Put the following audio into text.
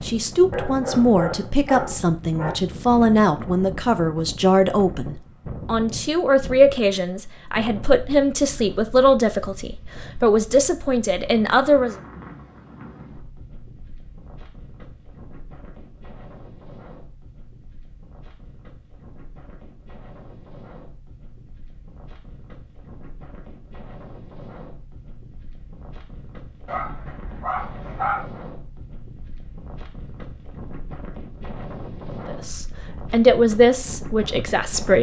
She stooped once more to pick up something which had fallen out when the cover was jarred open. On 2 or 3 occasions I had put him to sleep with little difficulty, but was disappointed in other results. And it was this which exasperated